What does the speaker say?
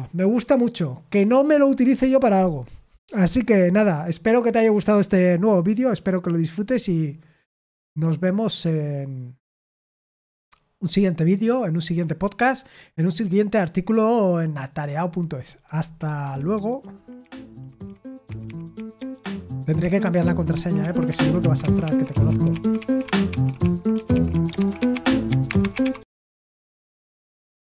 Me gusta mucho. Que no me lo utilice yo para algo. Así que nada, espero que te haya gustado este nuevo vídeo. Espero que lo disfrutes y nos vemos en un siguiente vídeo, en un siguiente podcast, en un siguiente artículo en atareado.es. Hasta luego. Tendré que cambiar la contraseña, porque seguro que vas a entrar, que te conozco.